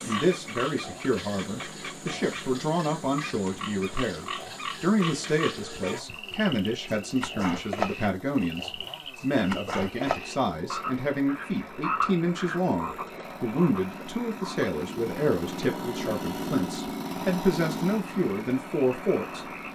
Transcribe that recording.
In this very secure harbor, the ships were drawn up on shore to be repaired. During his stay at this place, Cavendish had some skirmishes with the Patagonians, men of gigantic size and having feet 18 inches long, who wounded 2 of the sailors with arrows tipped with sharpened flints, and possessed no fewer than 4 forts,